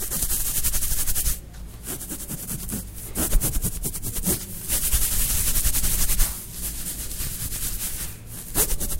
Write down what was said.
(no speech)